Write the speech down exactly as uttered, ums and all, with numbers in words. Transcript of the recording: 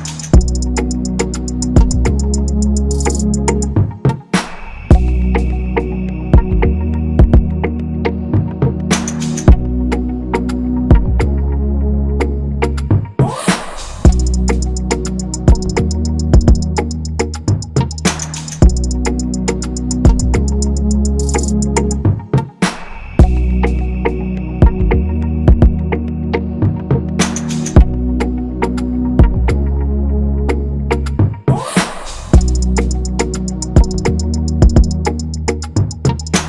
(no speech)